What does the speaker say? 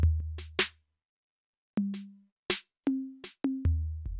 (no speech)